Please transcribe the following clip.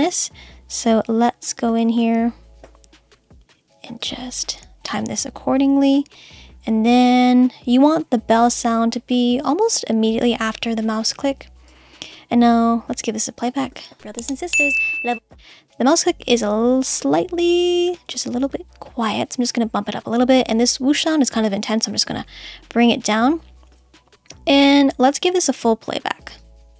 this. So let's go in here and just time this accordingly. And then you want the bell sound to be almost immediately after the mouse click. And now let's give this a playback. Brothers and sisters, the mouse click is slightly, just a little bit quiet. So I'm just going to bump it up a little bit. And this whoosh sound is kind of intense. So I'm just going to bring it down. And let's give this a full playback.